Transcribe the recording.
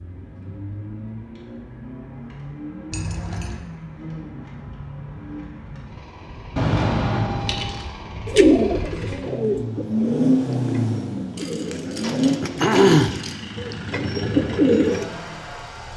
(no speech)